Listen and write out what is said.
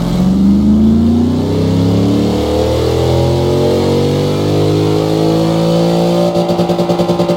(no speech)